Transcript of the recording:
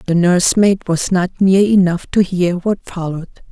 The nursemaid was not near enough to hear what followed.